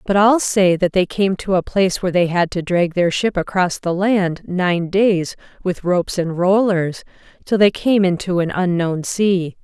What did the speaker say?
But I'll say that they came to a place where they had to drag their ship across the land 9 days with ropes and rollers, till they came into an unknown sea.